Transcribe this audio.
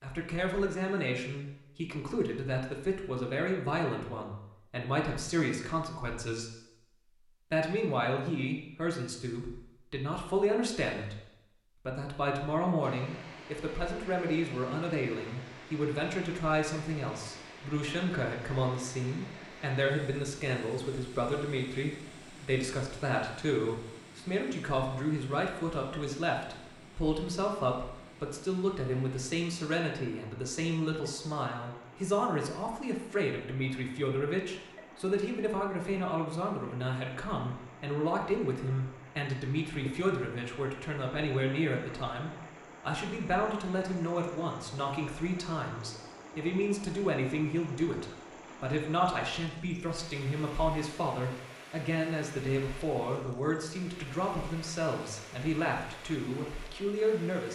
After careful examination, he concluded that the fit was a very violent one, and might have serious consequences. That meanwhile he, Herzenstube, did not fully understand it, but that by tomorrow morning, if the present remedies were unavailing, he would venture to try something else. Grushenka had come on the scene, and there had been the scandals with his brother Dmitri. They discussed that, too. Smerdyakov drew his right foot up to his left, pulled himself up, but still looked at him with the same serenity and the same little smile. His honor is awfully afraid of Dmitri Fyodorovitch, so that even if Agrafena Alexandrovna had come and were locked in with him, and Dmitri Fyodorovitch were to turn up anywhere near at the time, I should be bound to let him know at once, knocking 3 times. If he means to do anything, he'll do it. But if not, I shan't be thrusting him upon his father. Again, as the day before, the words seemed to drop of themselves, and he laughed, too, a peculiar, nervous